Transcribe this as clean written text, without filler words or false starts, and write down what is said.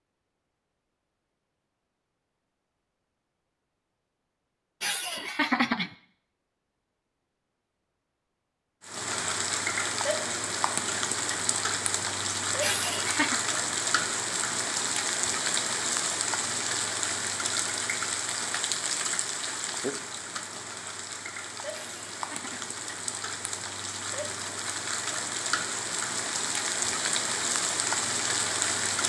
(no speech)